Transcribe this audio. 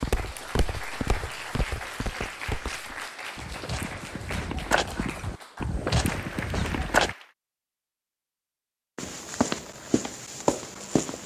(no speech)